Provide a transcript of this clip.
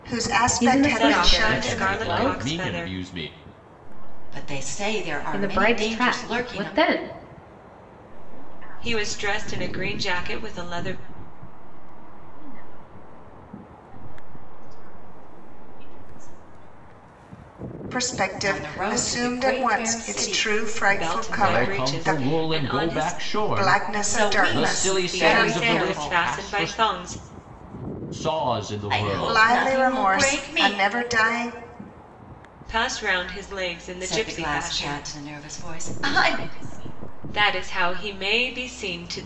whose aspect had not shown Scarlet Cox feather. But they say there are many dangers lurking. What then? He was dressed in a green jacket with a leather. Perspective assumed at once its true frightful color, the wool and go back shore. Blackness of darkness, very terrible, fastened by thongs. Saws in the world. Lively remorse, a never-dying. Passed round his legs in the gypsy fashion. In a nervous voice. That is how he may be seen to